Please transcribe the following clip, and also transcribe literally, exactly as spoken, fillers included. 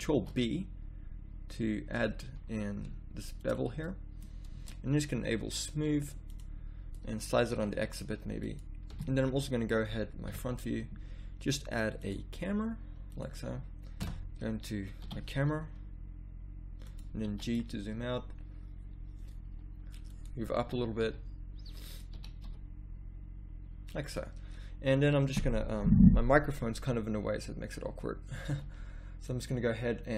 Control B to add in this bevel here. And this can enable smooth and slice it on the X a bit maybe. And then I'm also going to go ahead my front view, just add a camera like so. Go into my camera and then G to zoom out. Move up a little bit like so. And then I'm just going to, um, my microphone's kind of in the way so it makes it awkward. So I'm just going to go ahead and